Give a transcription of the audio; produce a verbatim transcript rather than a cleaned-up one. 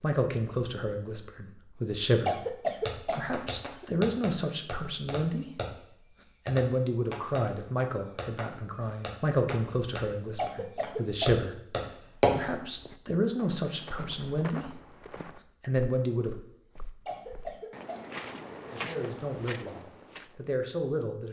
Michael came close to her and whispered, with a shiver, "Perhaps there is no such person, Wendy." And then Wendy would have cried if Michael had not been crying. Michael came close to her and whispered, with a shiver, "Perhaps there is no such person, Wendy." And then Wendy would have... The fairies don't live long, but they are so little that